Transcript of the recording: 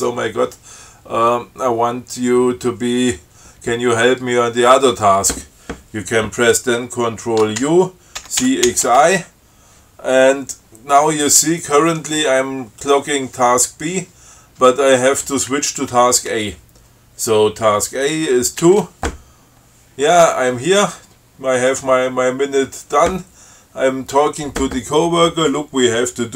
oh my God, I want you to be, can you help me on the other task? You can press then Ctrl U, CXI, and now you see currently I'm clocking task B, but I have to switch to task A. So task A is 2. Yeah, I'm here. I have my minute done. I'm talking to the coworker. Look, we have to do